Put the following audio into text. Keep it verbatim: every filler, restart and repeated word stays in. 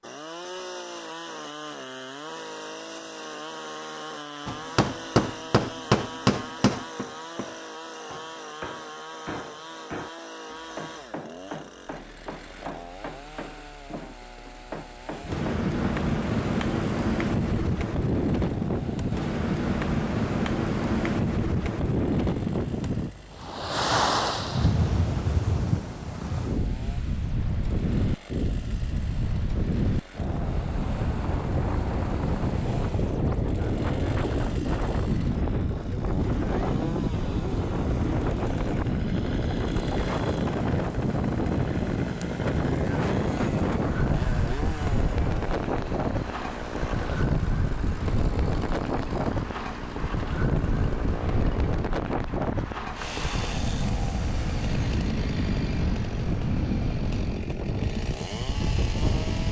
(no speech)